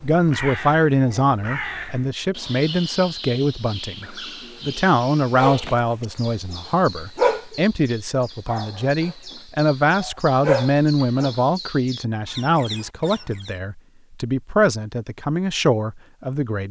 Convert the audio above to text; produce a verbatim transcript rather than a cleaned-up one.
Guns were fired in his honor, and the ships made themselves gay with bunting. The town, aroused by all this noise in the harbor, emptied itself upon the jetty, and a vast crowd of men and women of all creeds and nationalities collected there to be present at the coming ashore of the great